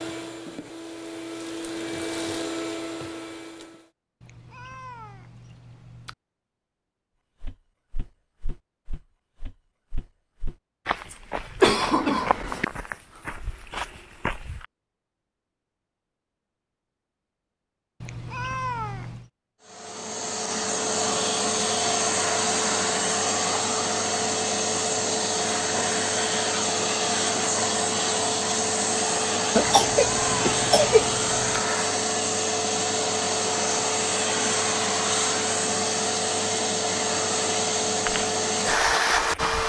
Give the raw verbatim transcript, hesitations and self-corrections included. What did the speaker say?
(no speech)